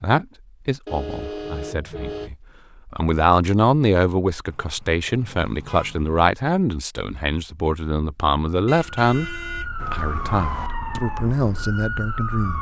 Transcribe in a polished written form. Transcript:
"That is all," I said faintly, and with Algernon, the over-whisker crustacean, firmly clutched in the right hand, and Stonehenge supported in the palm of the left hand, I retired. Were pronounced in that darkened room.